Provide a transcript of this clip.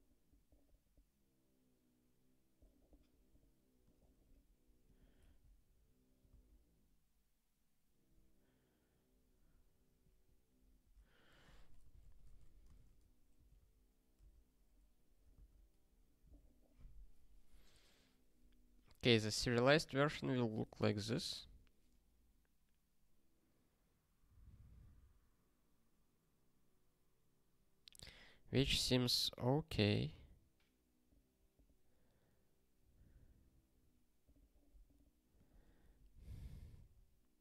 Okay, the serialized version will look like this. Which seems okay.